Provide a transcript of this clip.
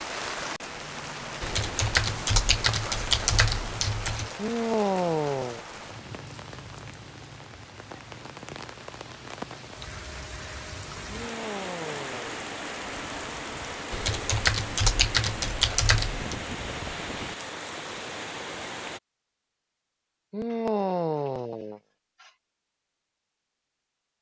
(no speech)